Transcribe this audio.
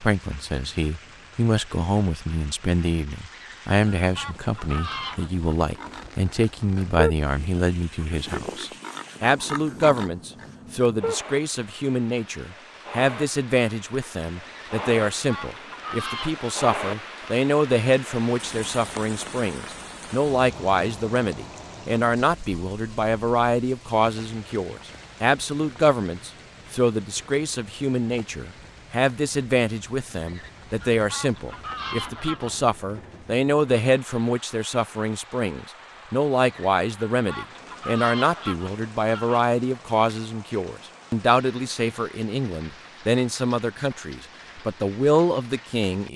"Franklin," says he, "you must go home with me and spend the evening. I am to have some company that you will like." And taking me by the arm, he led me to his house. Absolute governments, through the disgrace of human nature, have this advantage with them, that they are simple. If the people suffer, they know the head from which their suffering springs, know likewise the remedy, and are not bewildered by a variety of causes and cures. Absolute governments, through the disgrace of human nature, have this advantage with them, that they are simple. If the people suffer, they know the head from which their suffering springs, know likewise the remedy, and are not bewildered by a variety of causes and cures. Undoubtedly safer in England than in some other countries, but the will of the king